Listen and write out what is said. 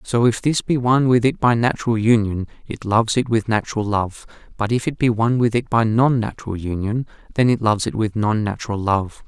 So if this be one with it by natural union, it loves it with natural love. But if it be one with it by non-natural union, then it loves it with non-natural love.